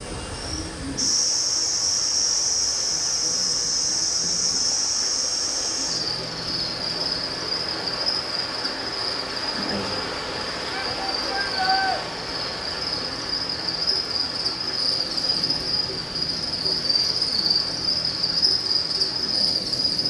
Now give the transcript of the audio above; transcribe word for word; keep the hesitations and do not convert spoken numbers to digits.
(no speech)